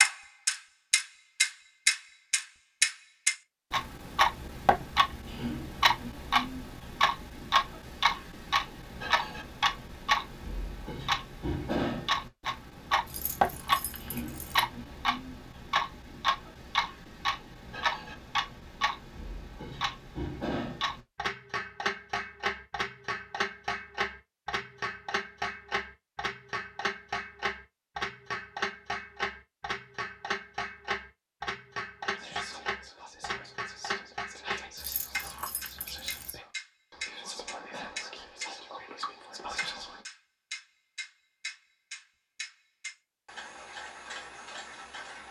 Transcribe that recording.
(no speech)